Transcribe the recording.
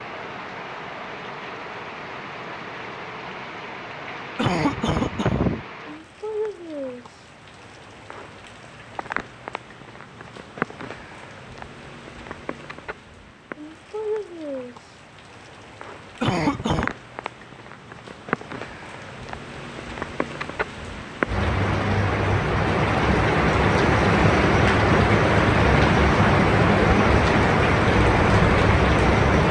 (no speech)